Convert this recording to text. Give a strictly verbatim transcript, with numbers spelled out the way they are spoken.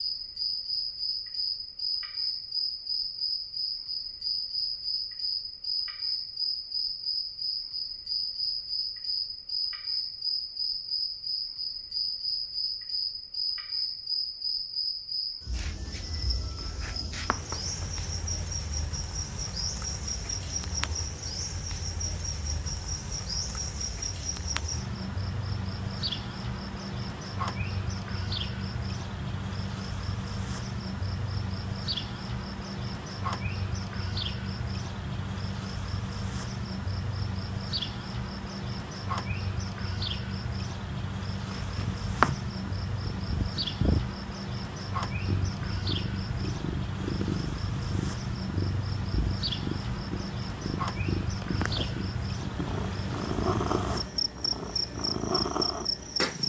(no speech)